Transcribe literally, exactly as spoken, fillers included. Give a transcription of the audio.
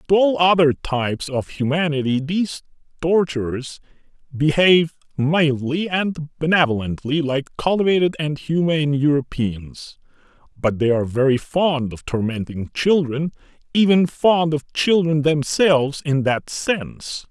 To all other types of humanity, these torturers behave mildly and benevolently like cultivated and humane Europeans. But they are very fond of tormenting children, even fond of children themselves in that sense.